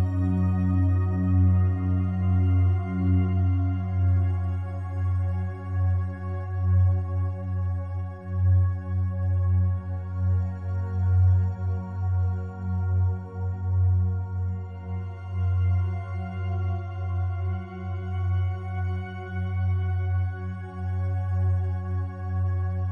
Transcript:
(no speech)